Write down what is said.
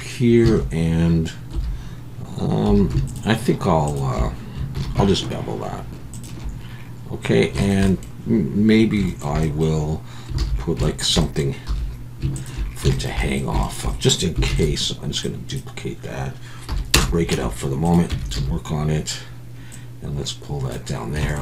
here, and I think I'll just bevel that. Okay, and maybe I will put like something for it to hang off of, just in case. I'm just going to duplicate that, break it up for the moment to work on it, and let's pull that down there.